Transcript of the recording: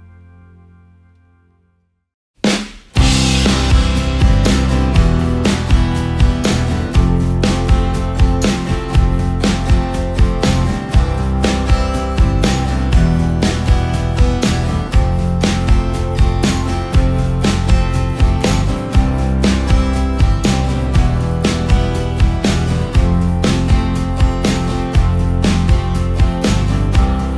(no speech)